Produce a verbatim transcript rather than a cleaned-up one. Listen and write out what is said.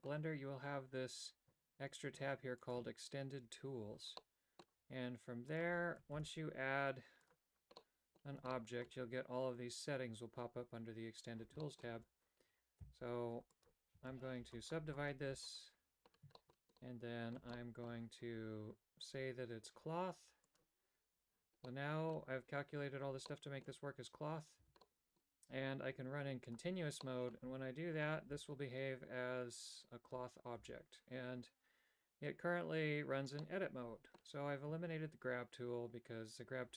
Blender, you will have this extra tab here called Extended Tools. And from there, once you add an object, you'll get all of these settings will pop up under the Extended Tools tab. So I'm going to subdivide this, and then I'm going to say that it's cloth. Well, now I've calculated all the stuff to make this work as cloth, and I can run in continuous mode, and when I do that, this will behave as a cloth object. And it currently runs in edit mode. So I've eliminated the grab tool because the grab